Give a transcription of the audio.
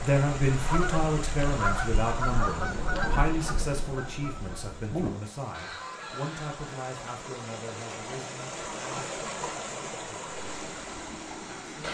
There have been futile experiments without number. Highly successful achievements have been thrown aside. One type of life after another has arisen.